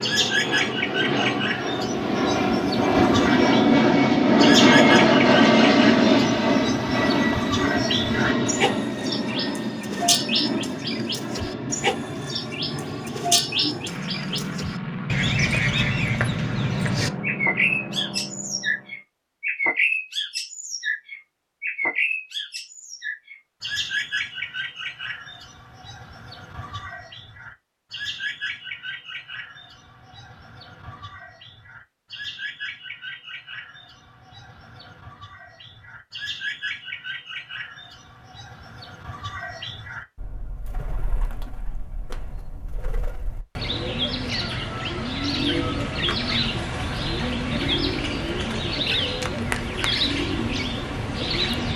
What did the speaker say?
(no speech)